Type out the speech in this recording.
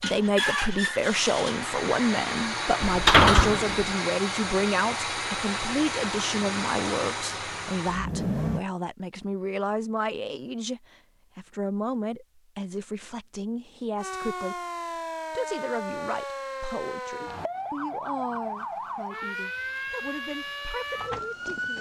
They make a pretty fair showing for one man, but my publishers are getting ready to bring out a complete edition of my works. That makes me realize my age. After a moment, as if reflecting, he asked quickly, "Does either of you write poetry?" "You are," cried Edith. "That would have been perfectly ridiculous."